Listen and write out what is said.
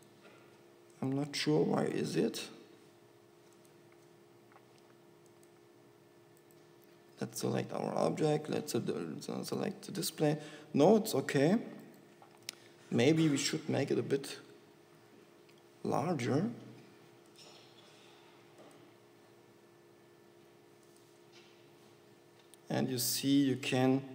I'm not sure why is it. Let's select our object, let's select the display. No, it's okay. Maybe we should make it a bit larger. And you see you can